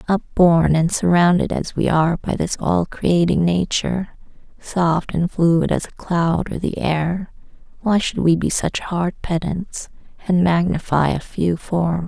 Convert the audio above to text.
upborne and surrounded as we are by this all-creating nature, soft and fluid as a cloud or the air, why should we be such hard pedants and magnify a few forms?